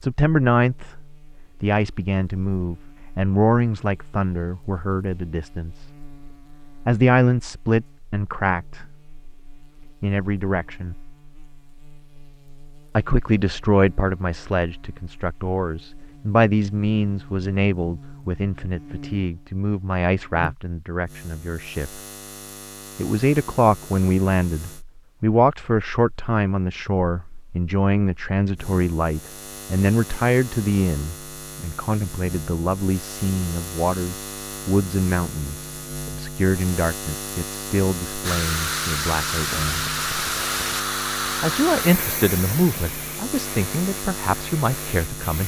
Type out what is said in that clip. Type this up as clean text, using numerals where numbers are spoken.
September 9th, the ice began to move, and roarings like thunder were heard at a distance, as the island split and cracked in every direction. I quickly destroyed part of my sledge to construct oars, and by these means was enabled, with infinite fatigue, to move my ice raft in the direction of your ship. It was 8 o'clock when we landed. We walked for a short time on the shore, enjoying the transitory light, and then retired to the inn, and contemplated the lovely scene of waters, woods, and mountains, obscured in darkness, yet still displaying their black outline. As you are interested in the movement, I was thinking that perhaps you might care to come and